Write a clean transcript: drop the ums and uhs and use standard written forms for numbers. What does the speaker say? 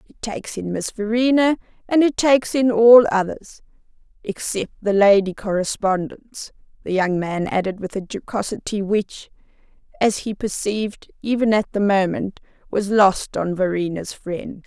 It takes in Miss Verena, and it takes in all others, except the lady correspondents, the young man added with a jocosity which, as he perceived even at the moment, was lost on Verena's friend.